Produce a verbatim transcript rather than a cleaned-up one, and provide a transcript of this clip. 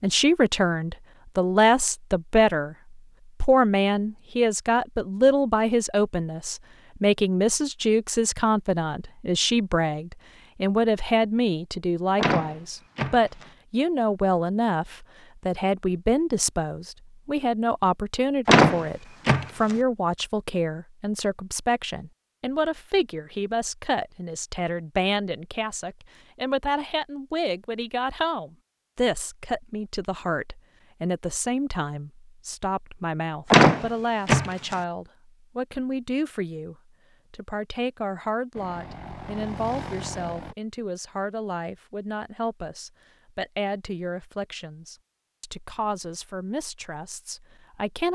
And she returned, "The less, the better. Poor man, he has got but little by his openness, making Missus Jewkes his confidant, as she bragged, and would have had me to do likewise. But you know well enough that had we been disposed, we had no opportunity for it, from your watchful care and circumspection. And what a figure he must cut in his tattered band and cassock, and without a hat and wig when he got home!" This cut me to the heart, and at the same time stopped my mouth. But alas, my child, what can we do for you? To partake our hard lot and involve yourself into as hard a life would not help us, but add to your afflictions. To causes for mistrusts, I cannot